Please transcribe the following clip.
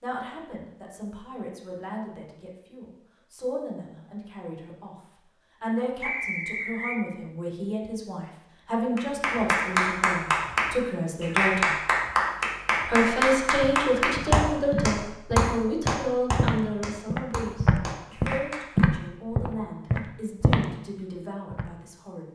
Now it happened that some pirates who had landed there to get fuel saw Nanella and carried her off, and their captain took her home with him, where he and his wife, having just lost a little girl, took her as their daughter. Our first change was Christian daughter, like a little girl under a summer breeze. Every creature in all the land is doomed to be devoured by this horrid